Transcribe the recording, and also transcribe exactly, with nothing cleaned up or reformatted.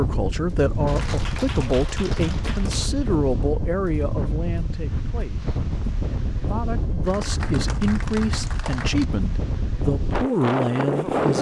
agriculture that are applicable to a considerable area of land take place. Product thus is increased and cheapened, the poorer land is